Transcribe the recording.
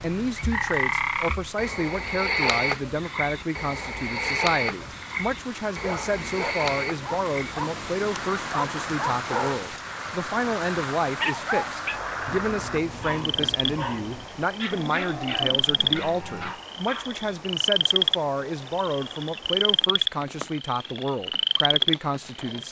And these two traits are precisely what characterize the democratically constituted society. Much which has been said so far is borrowed from what Plato first consciously taught the world. The final end of life is fixed. Given the state framed with this end in view, not even minor details are to be altered. Much which has been said so far is borrowed from what Plato first consciously taught the world, democratically constituted